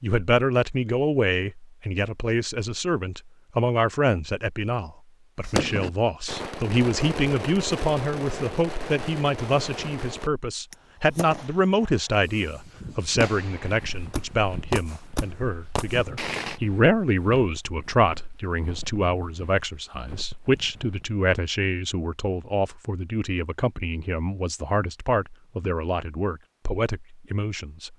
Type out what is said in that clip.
You had better let me go away and get a place as a servant among our friends at Epinal." But Michel Voss, though he was heaping abuse upon her with the hope that he might thus achieve his purpose, had not the remotest idea of severing the connection which bound him and her together. He rarely rose to a trot during his 2 hours of exercise, which, to the 2 attachés who were told off for the duty of accompanying him, was the hardest part of their allotted work. Poetic emotions,